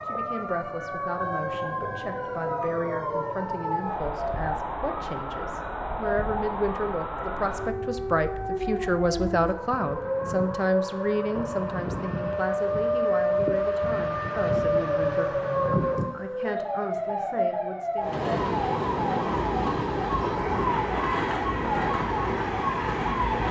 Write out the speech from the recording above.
She became breathless, without emotion, but checked by the barrier confronting an impulse to ask, "What changes?" Wherever Midwinter looked, the prospect was bright, the future was without a cloud. Sometimes reading, sometimes thinking placidly, he whiled away the time. "Oh," said Midwinter, "I can't honestly say it would stand any chance.